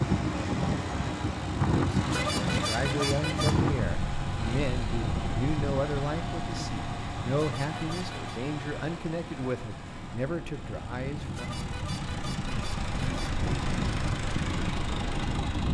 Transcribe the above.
Ride your lungs up in the air. Men who knew no other life but the sea, no happiness or danger unconnected with it, never took their eyes from it.